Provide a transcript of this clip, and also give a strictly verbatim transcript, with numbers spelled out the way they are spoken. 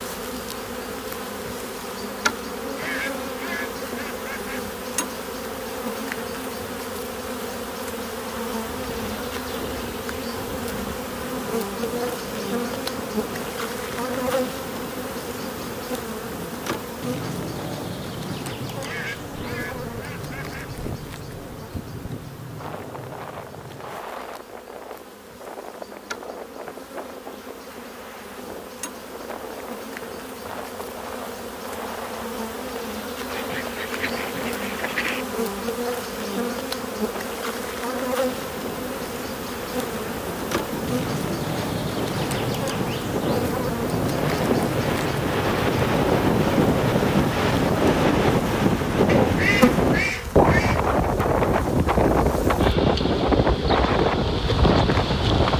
(no speech)